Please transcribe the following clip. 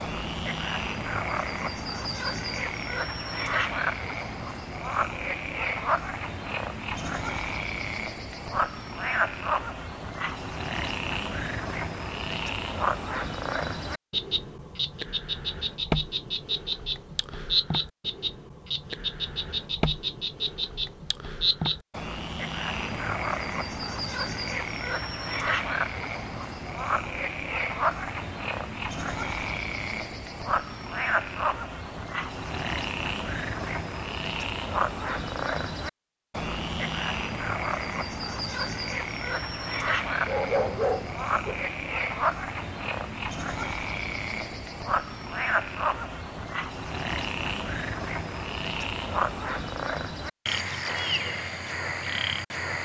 (no speech)